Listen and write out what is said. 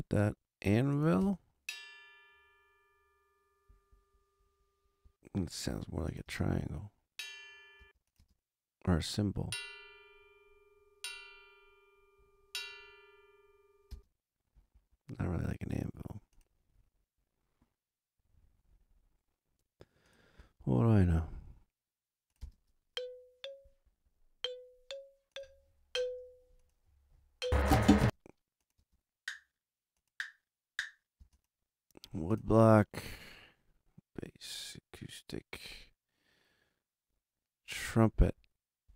that anvil. It sounds more like a triangle. Or a symbol. Not really like an anvil. What do I know? Wood block, bass, acoustic, trumpet,